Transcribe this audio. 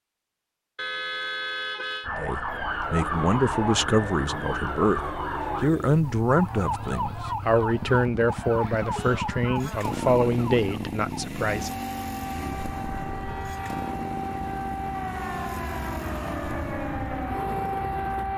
Make wonderful discoveries about her birth. Hear undreamt of things. Our return, therefore, by the first train on the following day did not surprise him.